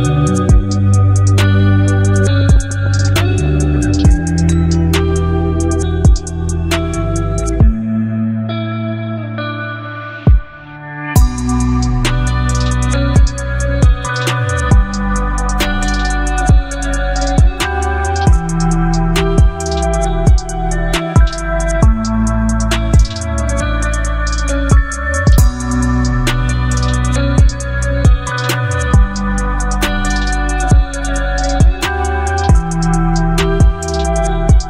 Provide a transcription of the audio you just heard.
(no speech)